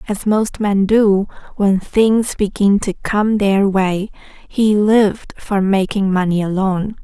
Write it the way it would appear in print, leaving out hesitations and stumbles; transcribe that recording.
as most men do when things begin to come their way. He lived for making money alone.